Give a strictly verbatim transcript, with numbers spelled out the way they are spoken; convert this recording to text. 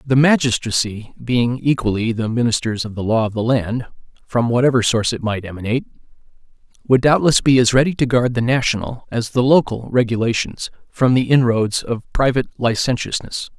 The magistracy, being equally the ministers of the law of the land, from whatever source it might emanate, would doubtless be as ready to guard the national as the local regulations from the inroads of private licentiousness.